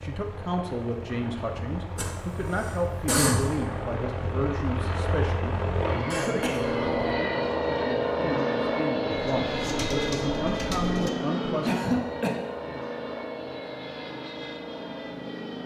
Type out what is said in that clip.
She took counsel with James Hutchings, who could not help feeling relieved by this version of suspicion, and he could this was an uncommonly unpleasant